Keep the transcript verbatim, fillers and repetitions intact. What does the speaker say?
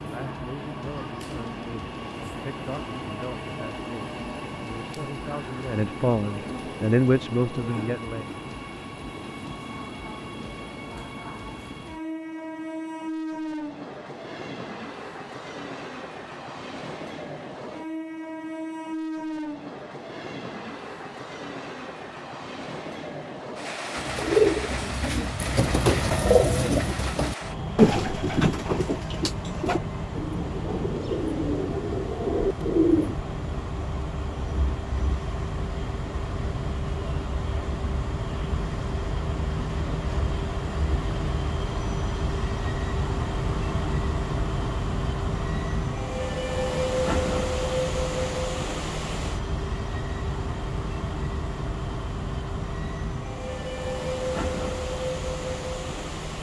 Last week, picked up and developed the past week. There were seven thousand men had fallen, and in which most of them yet lay.